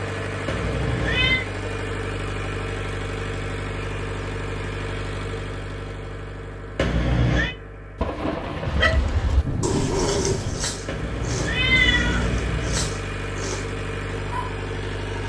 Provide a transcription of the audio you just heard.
(no speech)